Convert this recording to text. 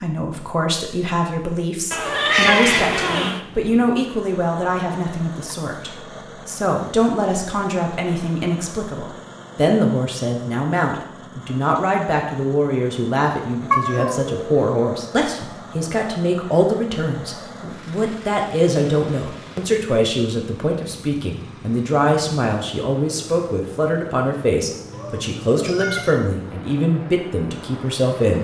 I know, of course, that you have your beliefs, and I respect them, but you know equally well that I have nothing of the sort. So, don't let us conjure up anything inexplicable." Then the horse said, "Now mount, and do not ride back to the warriors who laugh at you because you have such a poor horse. Listen, he's got to make all the returns. What that is, I don't know." Once or twice she was at the point of speaking, and the dry smile she always spoke with fluttered upon her face, but she closed her lips firmly and even bit them to keep herself in.